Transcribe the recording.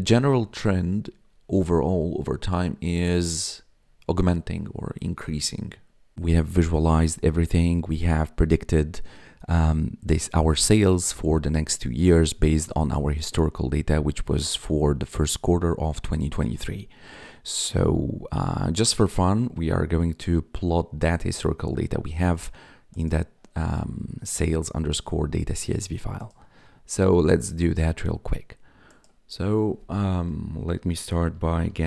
general trend overall over time is augmenting or increasing. We have visualized everything. We have predicted our sales for the next 2 years based on our historical data, which was for the first quarter of 2023. So just for fun, we are going to plot that historical data we have in that sales_data CSV file. So let's do that real quick. So let me start by